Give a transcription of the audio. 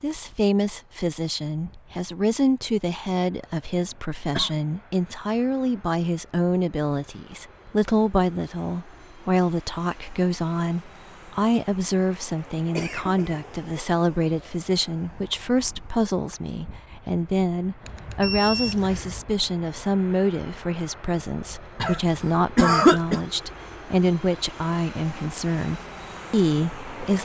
This famous physician has risen to the head of his profession entirely by his own abilities. Little by little, while the talk goes on, I observe something in the conduct of the celebrated physician which first puzzles me, and then arouses my suspicion of some motive for his presence which has not been acknowledged, and in which I am concerned. He is